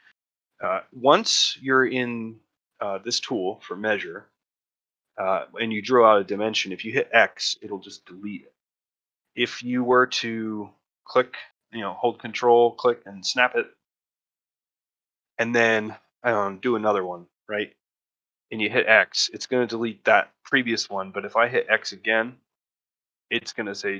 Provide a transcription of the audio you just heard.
Once you're in this tool for measure, and you draw out a dimension, if you hit X, it'll just delete it. If you were to click, hold Control, click, and snap it, and then do another one, right? And you hit X, it's going to delete that previous one. But if I hit X again, it's going to say